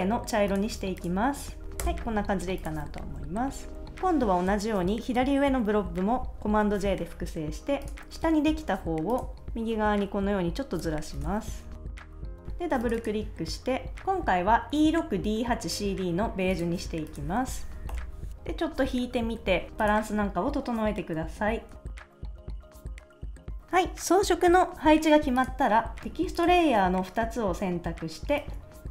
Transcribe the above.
の茶色にしていきます。はい、こんな感じでいいかなと思います。今度は同じように左上のブロッブもコマンド J で複製して、下にできた方を右側にこのようにちょっとずらします。でダブルクリックして、今回は E6D8CD のベージュにしていきます。でちょっと引いてみてバランスなんかを整えてください。はい、装飾の配置が決まったらテキストレイヤーの2つを選択して